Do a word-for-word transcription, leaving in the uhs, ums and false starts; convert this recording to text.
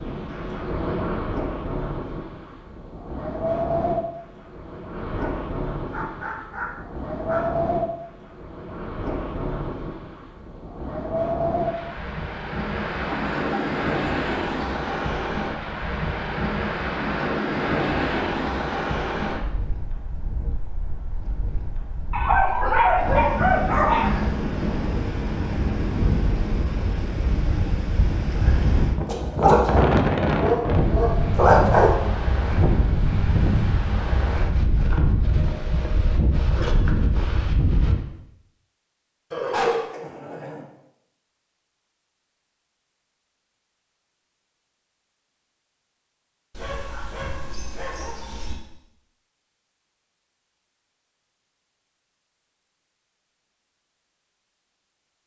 (no speech)